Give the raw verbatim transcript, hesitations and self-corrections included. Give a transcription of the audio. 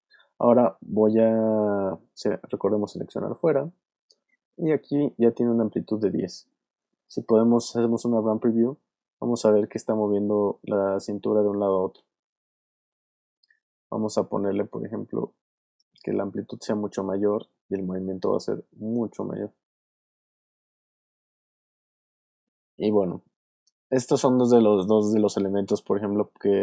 Ahora voy a, recordemos, seleccionar fuera. Y aquí ya tiene una amplitud de diez. Si podemos, hacemos una run preview, vamos a ver que está moviendo la cintura de un lado a otro. Vamos a ponerle, por ejemplo, que la amplitud sea mucho mayor y el movimiento va a ser mucho mayor. Y bueno, estos son dos de los, dos de los elementos, por ejemplo, que